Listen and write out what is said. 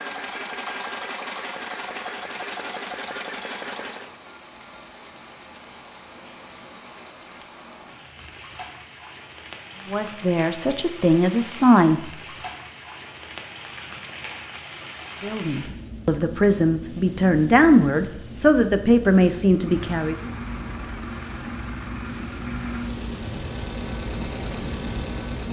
Was there such a thing as a sign? Building of the prism be turned downward so that the paper may seem to be carried.